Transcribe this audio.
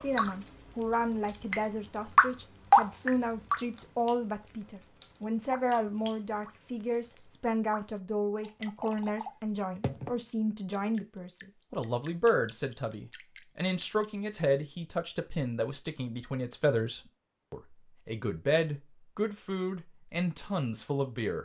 Raman, who ran like a desert ostrich, had soon outstripped all but Peter, when several more dark figures sprang out of doorways and corners and joined, or seemed to join, the pursuit. "What a lovely bird," said Tubby, and in stroking its head he touched a pin that was sticking between its feathers. "A good bed, good food, and tons full of beer."